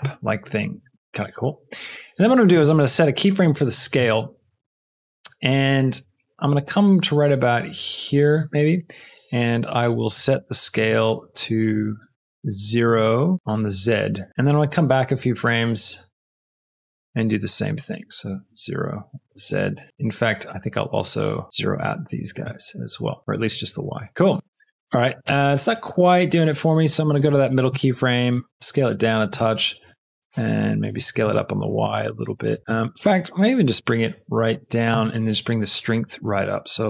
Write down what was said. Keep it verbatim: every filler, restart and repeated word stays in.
like thing. Kind of cool. And then what I'm going to do is I'm going to set a keyframe for the scale. And I'm going to come to right about here, maybe. And I will set the scale to zero on the Z. And then I'll come back a few frames and do the same thing. So zero, Z. In fact, I think I'll also zero out these guys as well, or at least just the Y. Cool. All right, uh, it's not quite doing it for me, so I'm going to go to that middle keyframe, scale it down a touch, and maybe scale it up on the Y a little bit. Um, in fact, I might even just bring it right down and just bring the strength right up. So